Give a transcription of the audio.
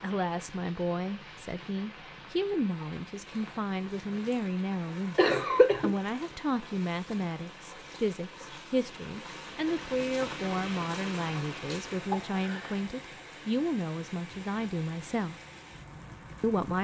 "Alas, my boy," said he, "human knowledge is confined within very narrow limits, and when I have taught you mathematics, physics, history, and the 3 or 4 modern languages with which I am acquainted, you will know as much as I do myself. What my